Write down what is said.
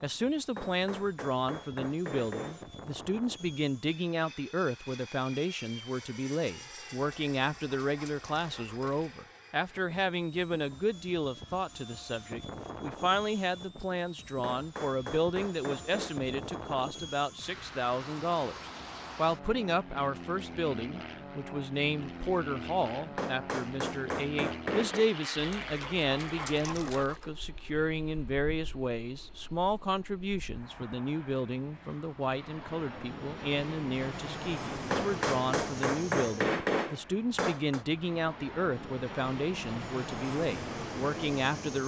As soon as the plans were drawn for the new building, the students began digging out the earth where the foundations were to be laid, working after the regular classes were over. After having given a good deal of thought to the subject, we finally had the plans drawn for a building that was estimated to cost about $6,000. While putting up our first building, which was named Porter Hall after Mr. A.H. Miss Davison again began the work of securing in various ways small contributions for the new building from the white and colored people in and near Tuskegee. As were drawn for the new building, the students began digging out the earth where the foundations were to be laid, working after the